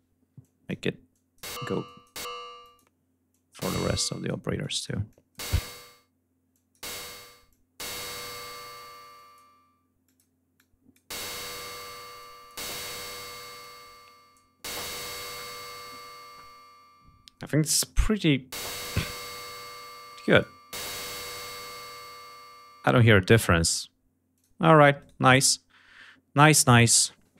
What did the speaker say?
make it go for the rest of the operators too. I think it's pretty good. I don't hear a difference. All right, nice. Nice, nice.